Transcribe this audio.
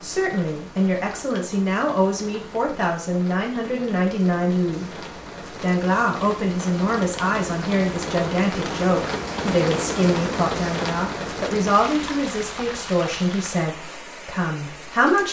Certainly, and your Excellency now owes me 4,999 louis. Danglars opened his enormous eyes on hearing this gigantic joke. They would skin me, thought Danglars, but resolving to resist the extortion, he said, "Come, how much